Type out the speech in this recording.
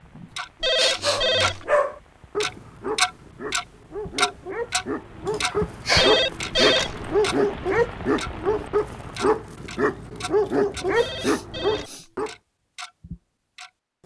(no speech)